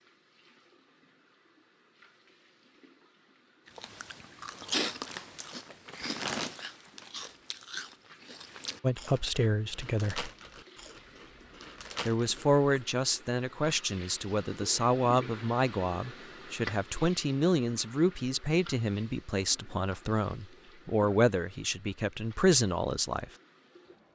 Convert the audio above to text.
Went upstairs together. There was forward just then a question as to whether the Sawab of Maigwab should have 20 millions of rupees paid to him and be placed upon a throne, or whether he should be kept in prison all his life.